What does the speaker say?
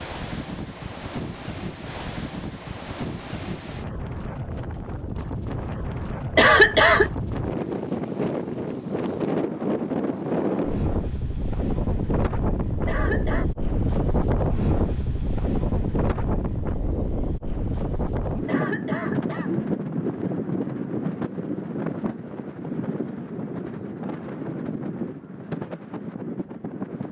(no speech)